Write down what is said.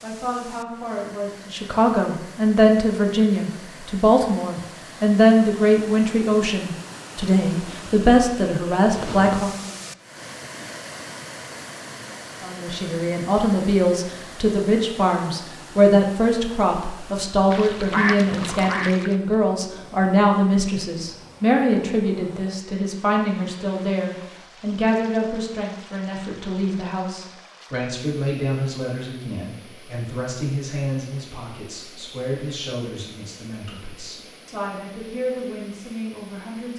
I thought of how far it was to Chicago, and then to Virginia, to Baltimore, and then the great wintry ocean. Today, the best that harassed Black Hawk machinery and automobiles to the rich farms, where that first crop of stalwart Bohemian and Scandinavian girls are now the mistresses. Mary attributed this to his finding her still there, and gathered up her strength for an effort to leave the house. Ransford laid down his letters again, and thrusting his hands in his pockets, squared his shoulders against the mantelpiece. I could hear the wind singing over hundreds